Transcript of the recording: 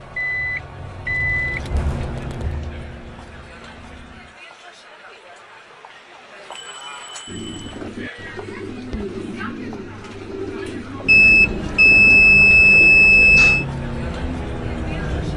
(no speech)